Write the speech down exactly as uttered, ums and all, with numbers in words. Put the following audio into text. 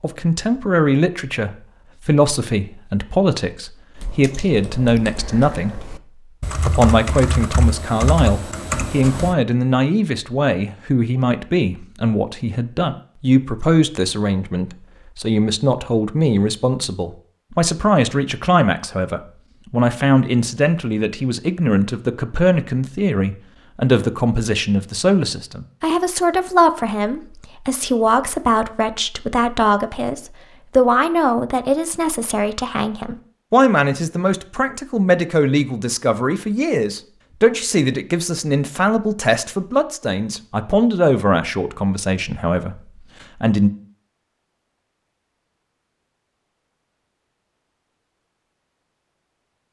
Of contemporary literature, philosophy, and politics, he appeared to know next to nothing. Upon my quoting Thomas Carlyle, he inquired in the naivest way who he might be and what he had done. "You proposed this arrangement, so you must not hold me responsible." My surprise reached a climax, however, when I found incidentally that he was ignorant of the Copernican theory and of the composition of the solar system. I have a sort of love for him, as he walks about wretched with that dog of his, though I know that it is necessary to hang him. Why, man, it is the most practical medico-legal discovery for years. Don't you see that it gives us an infallible test for bloodstains? I pondered over our short conversation, however, and in